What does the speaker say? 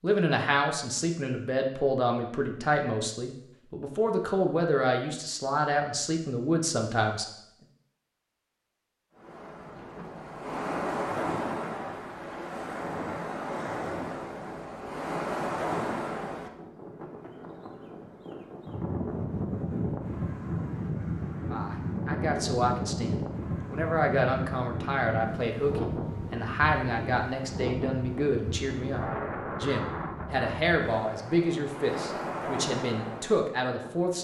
Living in a house and sleeping in a bed pulled on me pretty tight mostly, but before the cold weather I used to slide out and sleep in the woods sometimes. I got it so I could stand it. Whenever I got uncommon tired, I played hooky, and the hiding I got next day done me good and cheered me up. Jim had a hairball as big as your fist, which had been took out of the 4th